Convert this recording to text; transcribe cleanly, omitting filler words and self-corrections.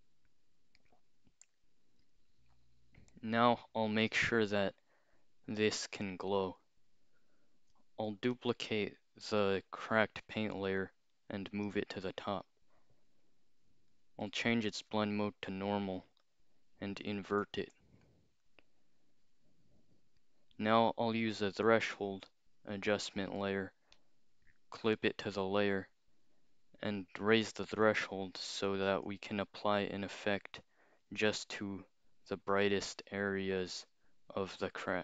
Now I'll make sure that this can glow. I'll duplicate the cracked paint layer and move it to the top. I'll change its blend mode to normal and invert it. Now I'll use a threshold adjustment layer, clip it to the layer, and raise the threshold so that we can apply an effect just to the brightest areas of the crack.